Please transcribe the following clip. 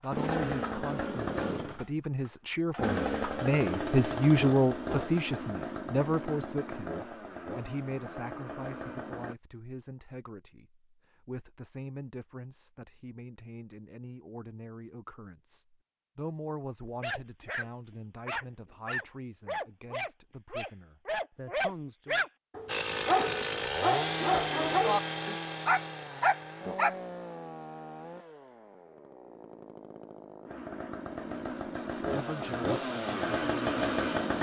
Not only his constancy, but even his cheerfulness, nay, his usual facetiousness, never forsook him, and he made a sacrifice of his life to his integrity, with the same indifference that he maintained in any ordinary occurrence. No more was wanted to found an indictment of high treason against the prisoner. Their tongues do. Never jealous.